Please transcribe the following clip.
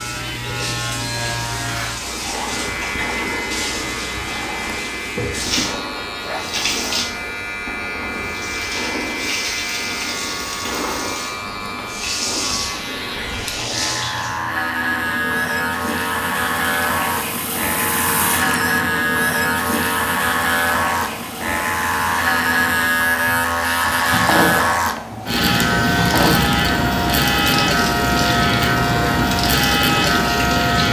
(no speech)